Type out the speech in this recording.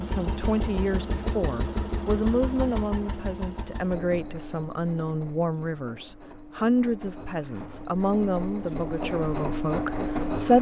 some 20 years before, was a movement among the peasants to emigrate to some unknown warm rivers. Hundreds of peasants, among them the Bogocharovo folk, set